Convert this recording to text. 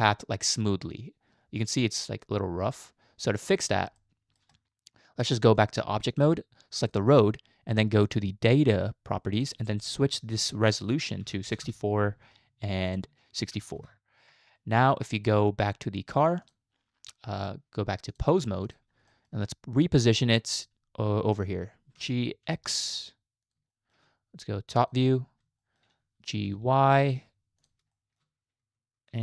path like smoothly. You can see it's like a little rough. So to fix that, let's just go back to object mode, select the road, and then go to the data properties and then switch this resolution to 64 and 64. Now, if you go back to the car, go back to pose mode, and let's reposition it over here. GX, let's go top view, GY,